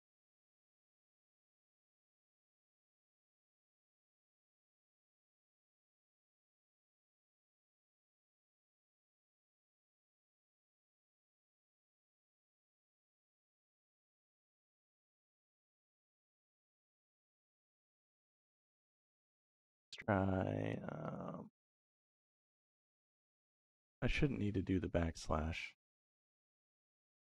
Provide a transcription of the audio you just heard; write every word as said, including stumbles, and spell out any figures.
Try, um, I shouldn't need to do the backslash.